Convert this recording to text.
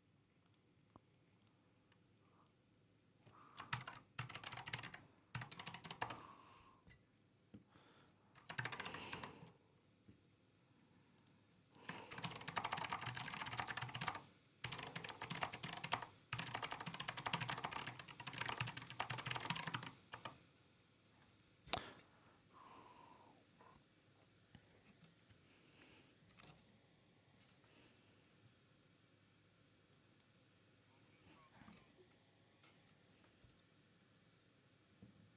(no speech)